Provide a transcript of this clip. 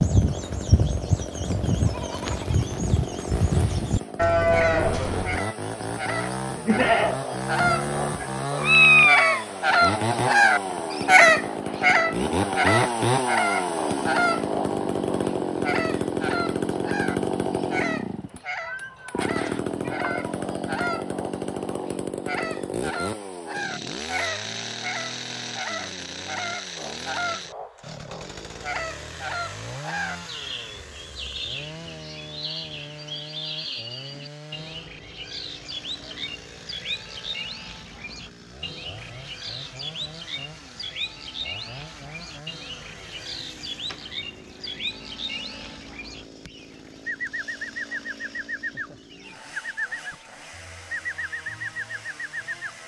(no speech)